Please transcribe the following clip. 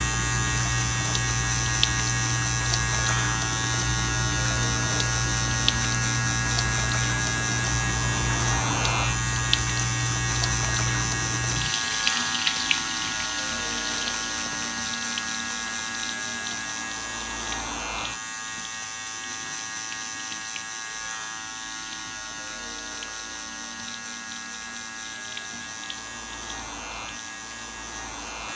(no speech)